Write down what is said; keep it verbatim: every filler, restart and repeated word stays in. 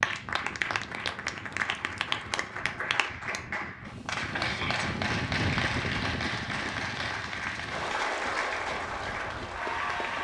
(no speech)